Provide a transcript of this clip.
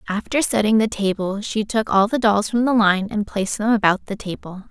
After setting the table, she took all the dolls from the line and placed them about the table.